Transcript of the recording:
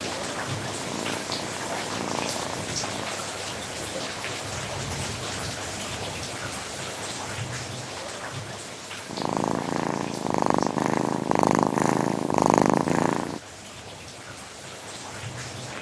(no speech)